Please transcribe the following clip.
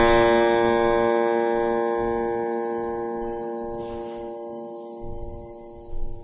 (no speech)